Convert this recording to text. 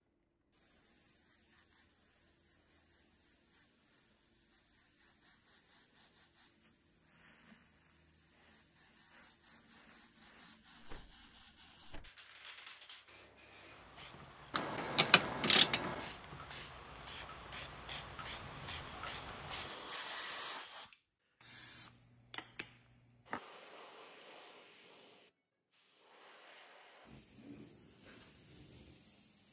(no speech)